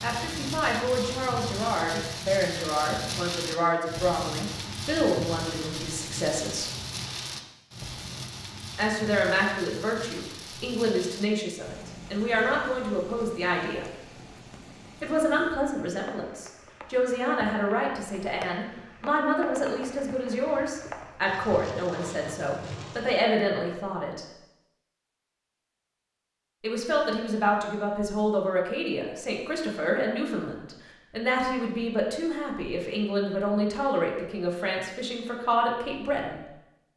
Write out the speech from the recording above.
At 55, Lord Charles Gerard, Baron Gerard, one of the Gerards of Bromley, filled London with his successes. As for their immaculate virtue, England is tenacious of it, and we are not going to oppose the idea. It was an unpleasant resemblance. Josiana had a right to say to Anne, "My mother was at least as good as yours." At court, no one said so, but they evidently thought it. It was felt that he was about to give up his hold over Acadia, St. Christopher, and Newfoundland, and that he would be but too happy if England would only tolerate the King of France fishing for cod at Cape Breton.